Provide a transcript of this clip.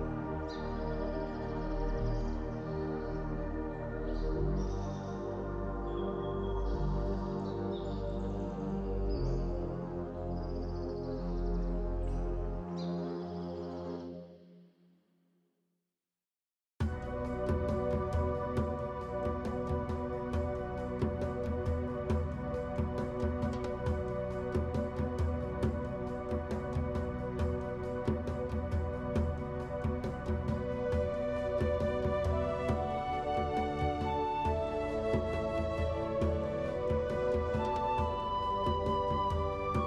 (no speech)